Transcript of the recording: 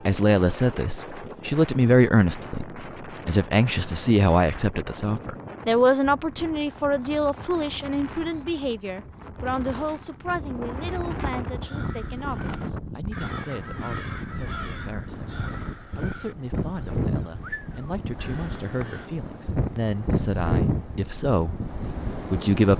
As Layla said this, she looked at me very earnestly, as if anxious to see how I accepted this offer. There was an opportunity for a deal of foolish and imprudent behavior, but on the whole surprisingly little advantage was taken of it. I need not say that all this was excessively embarrassing. I was certainly fond of Layla, and liked her too much to hurt her feelings. Then, said I, if so, would you give up